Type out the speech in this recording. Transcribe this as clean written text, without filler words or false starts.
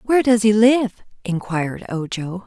"Where does he live?" inquired Ojo.